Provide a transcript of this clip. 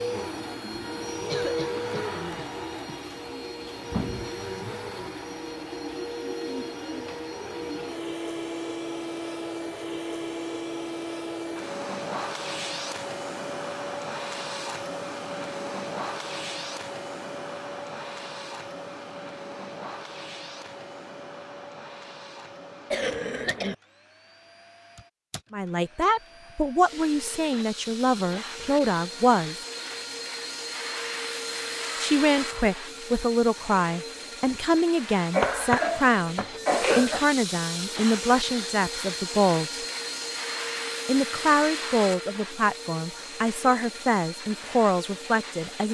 I like that, but what were you saying that your lover, Modog, was? She ran quick, with a little cry, and coming again, sat crowned, incarnadine, in the blushing depths of the gold. In the clouded gold of the platform, I saw her fez and corals reflected as